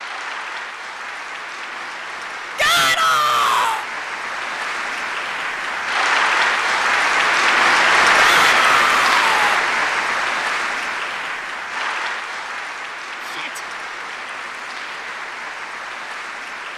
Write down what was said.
(no speech)